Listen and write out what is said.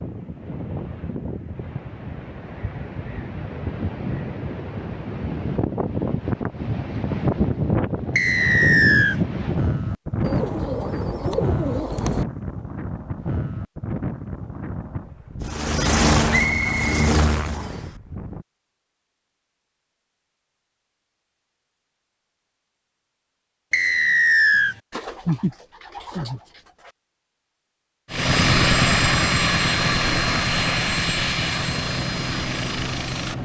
(no speech)